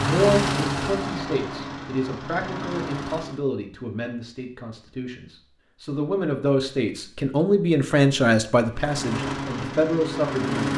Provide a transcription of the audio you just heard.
More than 20 states, it is a practical impossibility to amend the state constitutions. So the women of those states can only be enfranchised by the passage of the federal suffrage amendment.